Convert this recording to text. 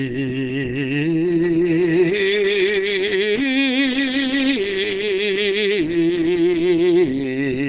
(no speech)